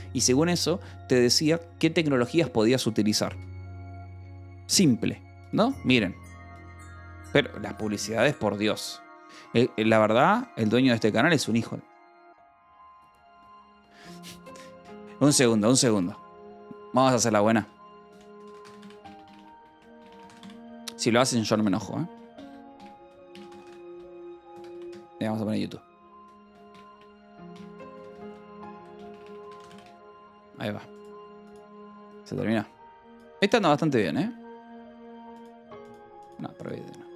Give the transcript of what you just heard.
Y según eso, te decía qué tecnologías podías utilizar. Simple, ¿no? Miren. Pero las publicidades, por Dios. La verdad, el dueño de este canal es un hijo. Un segundo. Vamos a hacer la buena. Si lo hacen, yo no me enojo, ¿eh? Le vamos a poner YouTube. Ahí va. Se termina. Está andando bastante bien, ¿eh? No, pero no.